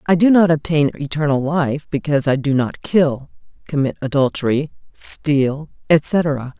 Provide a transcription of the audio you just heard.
I do not obtain eternal life because I do not kill, commit adultery, steal, etc.